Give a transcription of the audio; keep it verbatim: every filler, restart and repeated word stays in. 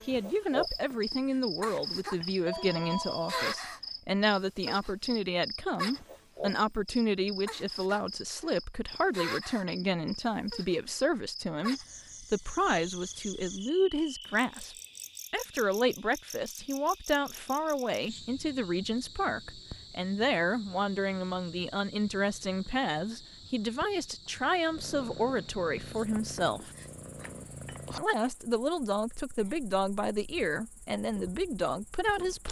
He had given up everything in the world with the view of getting into office, and now that the opportunity had come, an opportunity which, if allowed to slip, could hardly return again in time to be of service to him, the prize was to elude his grasp. After a late breakfast, he walked out far away into the Regent's Park, and there, wandering among the uninteresting paths, he devised triumphs of oratory for himself. At last, the little dog took the big dog by the ear, and then the big dog put out his paw.